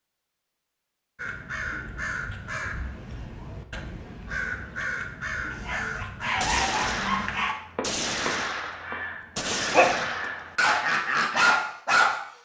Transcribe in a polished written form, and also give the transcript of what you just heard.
(no speech)